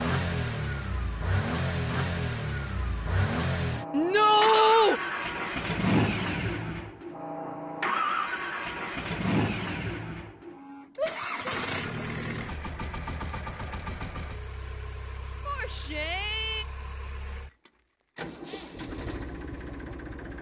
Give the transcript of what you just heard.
No! For shame!